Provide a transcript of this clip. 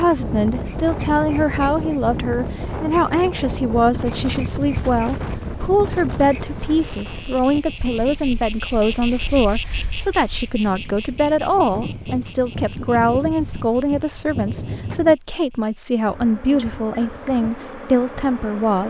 husband, still telling her how he loved her and how anxious he was that she should sleep well, pulled her bed to pieces, throwing the pillows and bedclothes on the floor, so that she could not go to bed at all, and still kept growling and scolding at the servants, so that Kate might see how unbeautiful a thing ill temper was.